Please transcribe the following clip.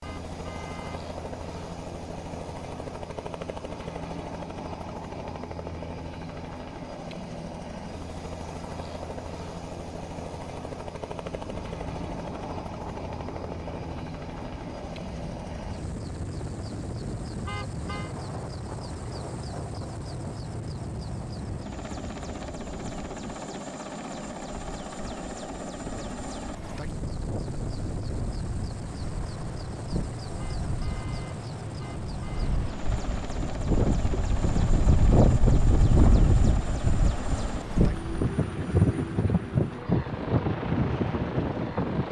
(no speech)